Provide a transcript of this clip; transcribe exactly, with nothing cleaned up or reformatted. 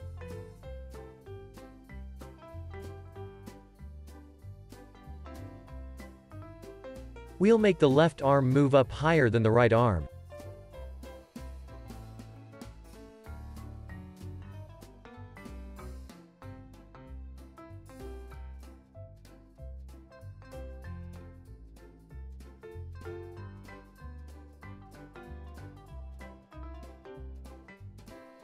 We'll make the left arm move up higher than the right arm.